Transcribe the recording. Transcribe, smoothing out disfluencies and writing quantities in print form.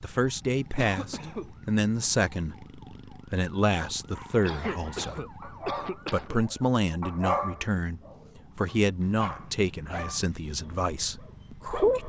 The first day passed, and then the second, and at last the third also. But Prince Milan did not return, for he had not taken Hyacinthea's advice. "Who